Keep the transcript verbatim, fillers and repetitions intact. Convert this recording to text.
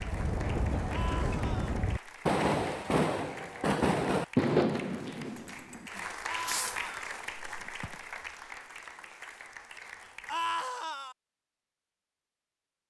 (no speech)